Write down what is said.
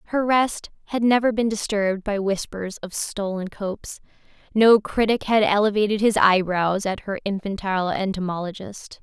Her rest had never been disturbed by whispers of stolen copes. No critic had elevated his eyebrows at her infantile entomologist.